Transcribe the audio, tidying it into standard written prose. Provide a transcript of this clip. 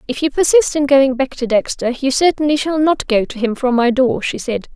"If you persist in going back to Dexter, you certainly shall not go to him from my door," she said.